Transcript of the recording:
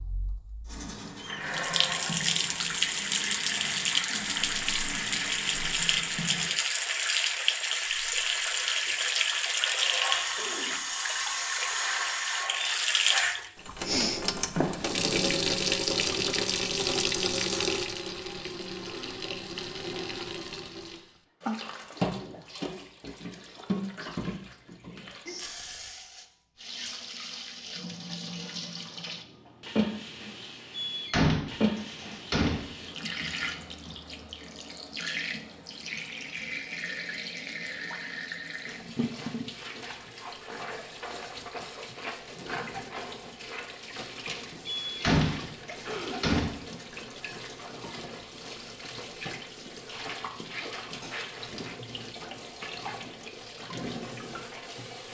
(no speech)